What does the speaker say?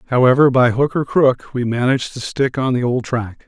However, by hook or crook, we managed to stick on the old track.